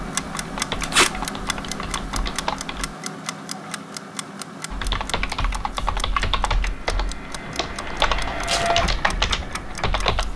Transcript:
(no speech)